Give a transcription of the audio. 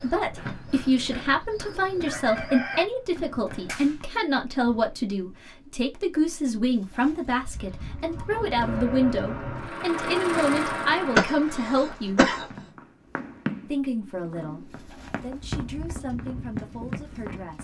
But if you should happen to find yourself in any difficulty and cannot tell what to do, take the goose's wing from the basket and throw it out of the window, and in a moment I will come to help you. Thinking for a little, then she drew something from the folds of her dress